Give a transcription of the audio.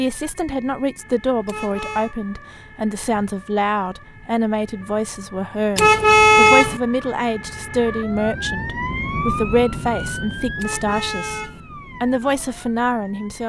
The assistant had not reached the door before it opened, and the sounds of loud, animated voices were heard. The voice of a middle-aged, sturdy merchant, with a red face and thick moustaches, and the voice of Fanarin himself.